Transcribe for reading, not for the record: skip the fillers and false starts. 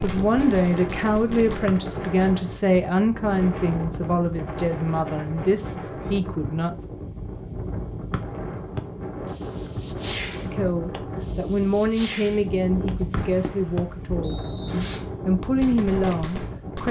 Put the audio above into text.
But one day the cowardly apprentice began to say unkind things of Oliver's dead mother, and this he could not killed, that when morning came again he could scarcely walk at all, and pulling him along,